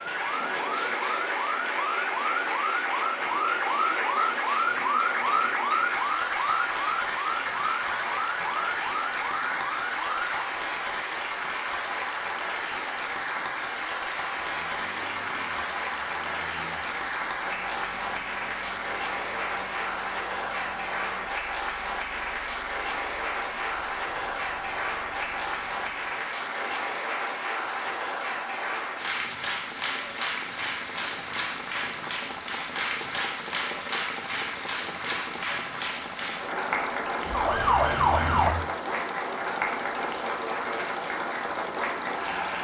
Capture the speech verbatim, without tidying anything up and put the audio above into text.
(no speech)